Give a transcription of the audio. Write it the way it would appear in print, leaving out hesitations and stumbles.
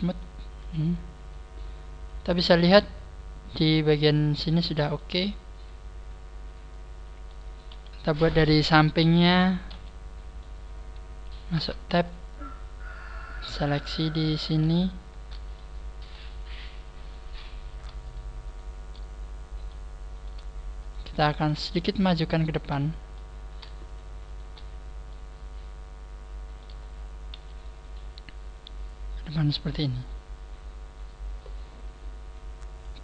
Kita bisa lihat di bagian sini sudah oke. Kita buat dari sampingnya, masuk tab, seleksi di sini, kita akan sedikit majukan ke depan. Seperti ini.